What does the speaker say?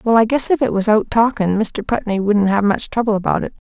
Well, I guess if it was out talking, Mr. Putney wouldn't have much trouble about it.